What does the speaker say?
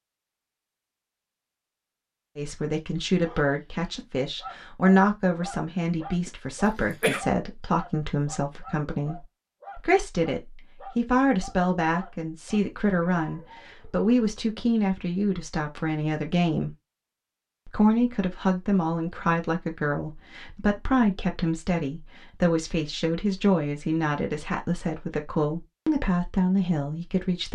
place where they can shoot a bird, catch a fish, or knock over some handy beast for supper, he said, talking to himself for company. Chris did it. He fired a spell back and see the critter run, but we was too keen after you to stop for any other game. Corny could have hugged them all and cried like a girl, but pride kept him steady, though his face showed his joy as he nodded his hatless head with a cool. Along the path down the hill he could reach the